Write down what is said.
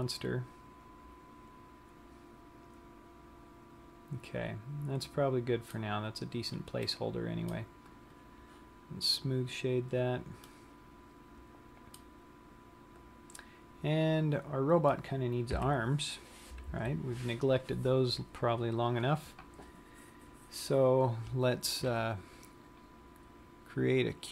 monster. Okay, that's probably good for now. That's a decent placeholder anyway. And smooth shade that. And our robot kind of needs arms, right? We've neglected those probably long enough. So let's create a